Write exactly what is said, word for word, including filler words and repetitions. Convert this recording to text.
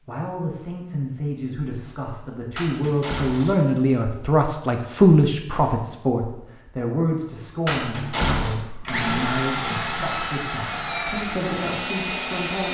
While the saints and sages who discussed of the two worlds so learnedly are thrust like foolish prophets forth, their words to scorn and marriage and such